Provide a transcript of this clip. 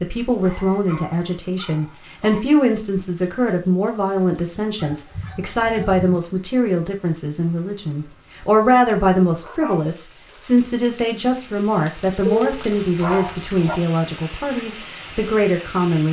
The people were thrown into agitation, and few instances occurred of more violent dissensions, excited by the most material differences in religion, or rather by the most frivolous, since it is a just remark that the more affinity there is between theological parties, the greater commonly